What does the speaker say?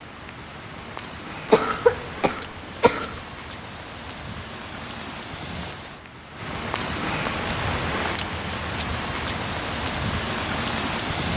(no speech)